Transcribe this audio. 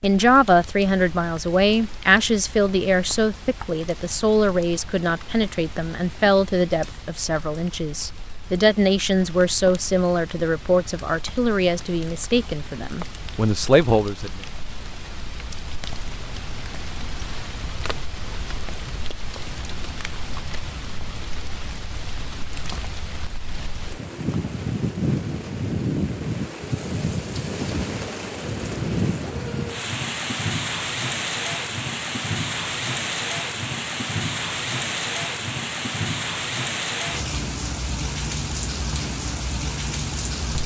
In Java, 300 miles away, ashes filled the air so thickly that the solar rays could not penetrate them and fell to the depth of several inches. The detonations were so similar to the reports of artillery as to be mistaken for them. When the slaveholders had